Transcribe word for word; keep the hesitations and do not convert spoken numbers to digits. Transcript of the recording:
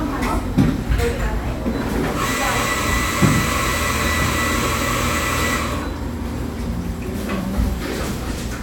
(no speech)